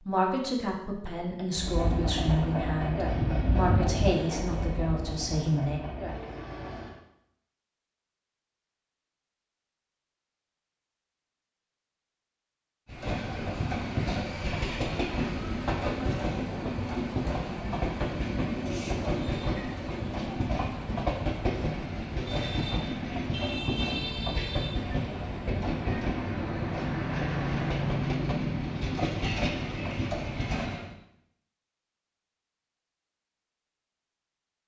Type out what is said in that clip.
Margaret took up a pen and scrawled with trembling hand. Margaret Hayes, not the girl to say Himne.